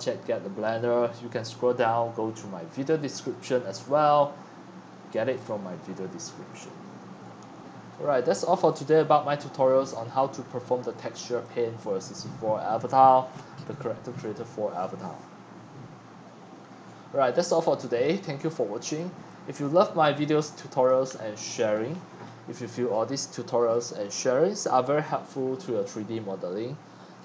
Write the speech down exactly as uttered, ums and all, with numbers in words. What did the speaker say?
check Get the Blender, you can scroll down, go to my video description as well. Get it from my video description. Alright, that's all for today about my tutorials on how to perform the texture paint for a sixty-four avatar, the Character Creator four avatar. Alright, that's all for today. Thank you for watching. If you love my videos, tutorials, and sharing, if you feel all these tutorials and sharings are very helpful to your three D modeling,